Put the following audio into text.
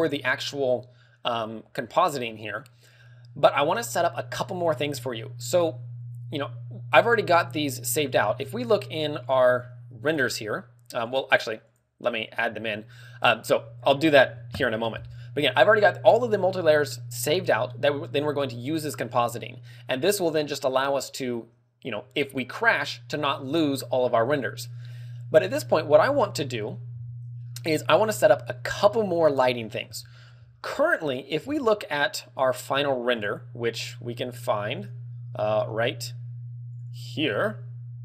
for the actual compositing here. But I want to set up a couple more things for you. So, you know, I've already got these saved out. If we look in our renders here, well, actually, let me add them in. So I'll do that here in a moment. But again, I've already got all of the multi-layers saved out that then we're going to use as compositing. And this will then just allow us to, you know, if we crash, to not lose all of our renders. But at this point, what I want to do is I want to set up a couple more lighting things. Currently, if we look at our final render, which we can find right here,